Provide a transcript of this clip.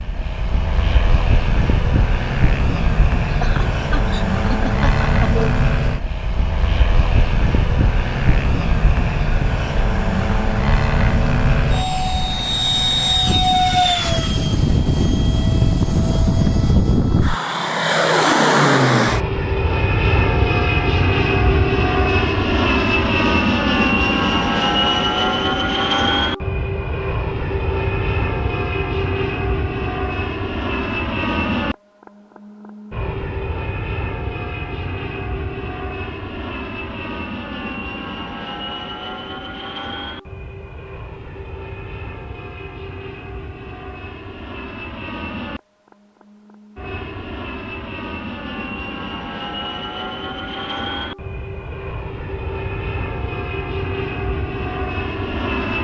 (no speech)